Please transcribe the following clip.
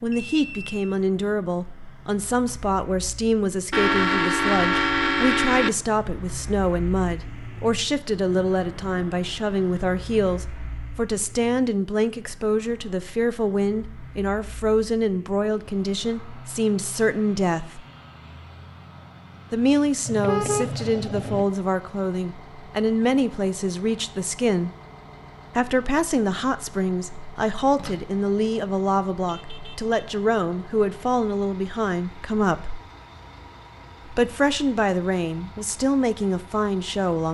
When the heat became unendurable, on some spot where steam was escaping from the sludge, we tried to stop it with snow and mud, or shifted a little at a time by shoving with our heels, for to stand in blank exposure to the fearful wind in our frozen and broiled condition seemed certain death. The mealy snow sifted into the folds of our clothing, and in many places reached the skin. After passing the hot springs, I halted in the lee of a lava block to let Jerome, who had fallen a little behind, come up, but freshened by the rain, was still making a fine show along